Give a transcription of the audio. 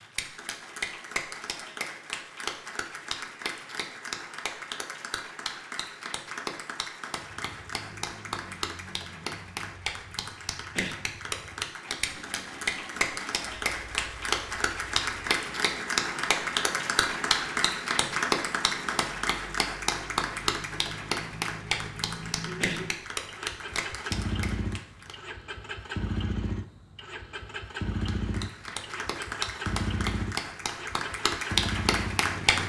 (no speech)